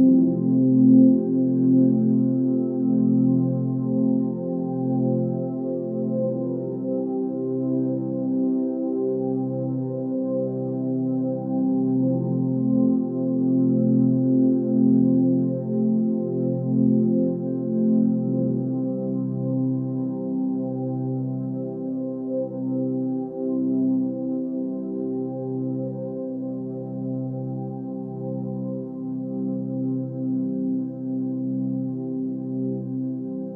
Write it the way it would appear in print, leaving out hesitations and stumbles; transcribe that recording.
(no speech)